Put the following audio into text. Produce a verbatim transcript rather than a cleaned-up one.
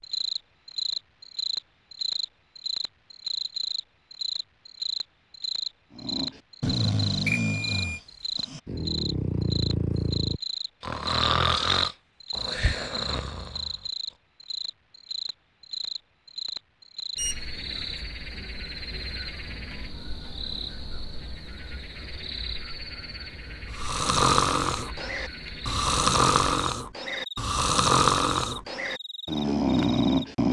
(no speech)